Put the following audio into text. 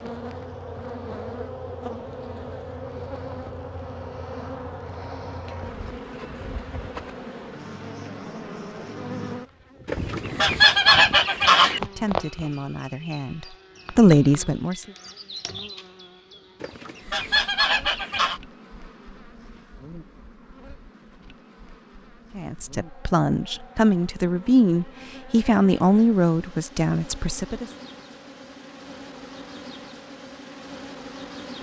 tempted him on either hand. The ladies went more slowly. Chance to plunge. Coming to the ravine, he found the only road was down its precipitous